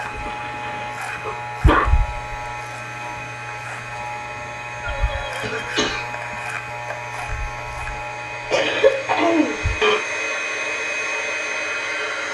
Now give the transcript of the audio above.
(no speech)